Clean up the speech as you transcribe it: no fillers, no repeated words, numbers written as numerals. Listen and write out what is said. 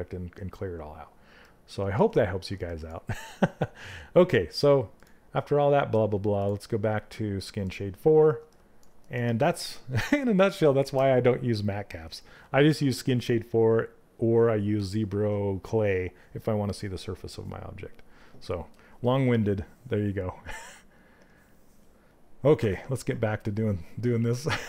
and clear it all out. So I hope that helps you guys out. Okay, so after all that blah blah blah, let's go back to Skin Shade 4. And that's, in a nutshell, that's why I don't use matte caps. I just use Skin Shade 4, or I use ZBrush Clay if I want to see the surface of my object. So, long-winded, there you go. Okay, let's get back to doing this.